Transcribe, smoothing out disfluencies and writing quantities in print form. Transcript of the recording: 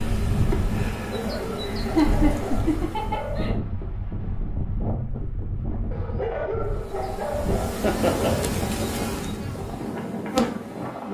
(no speech)